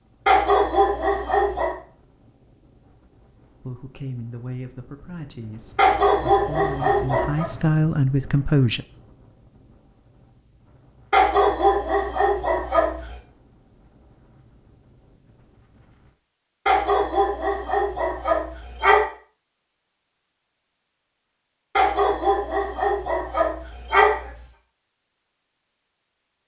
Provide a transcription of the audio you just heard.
People who came in the way of the proprieties, performed in high style and with composure.